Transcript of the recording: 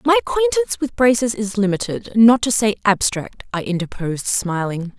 My acquaintance with braces is limited, not to say abstract, I interposed, smiling.